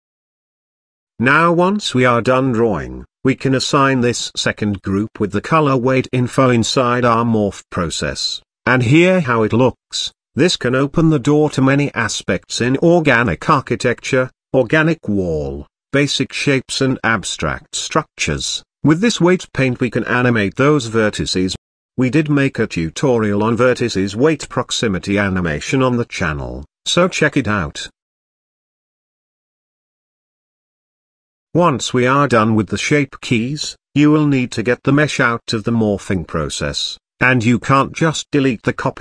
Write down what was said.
Now once we are done drawing, we can assign this second group with the color weight info inside our morph process, and here how it looks. This can open the door to many aspects in organic architecture, organic wall, basic shapes and abstract structures. With this weight paint we can animate those vertices. We did make a tutorial on vertices weight proximity animation on the channel, so check it out. Once we are done with the shape keys, you will need to get the mesh out of the morphing process, and you can't just delete the copy